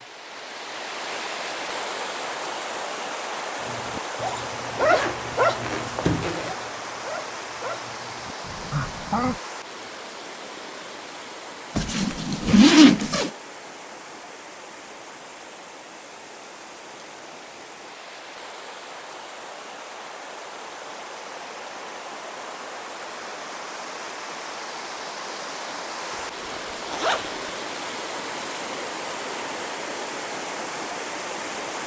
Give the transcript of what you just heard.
(no speech)